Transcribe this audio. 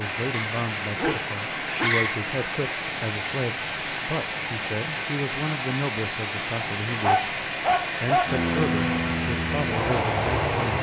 was waiting bound by Potiphar, who was his head cook, as a slave; but, he said, he was one of the noblest of the stock of the Hebrews. And said further, his father built a great tower,